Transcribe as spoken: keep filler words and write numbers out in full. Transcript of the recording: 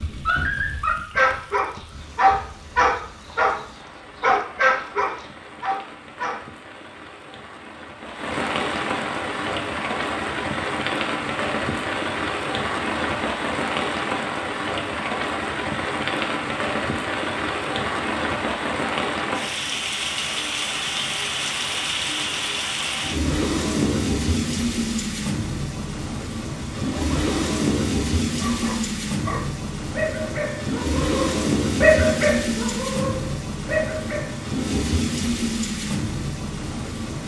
(no speech)